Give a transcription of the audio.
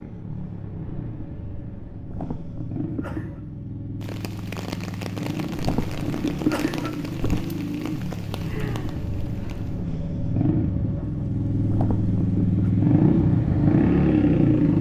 (no speech)